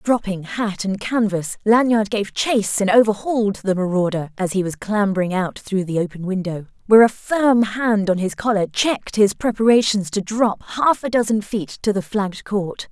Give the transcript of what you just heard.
Dropping hat and canvas, Lanyard gave chase and overhauled the marauder as he was clambering out through the open window, where a firm hand on his collar checked his preparations to drop 6 feet to the flagged court.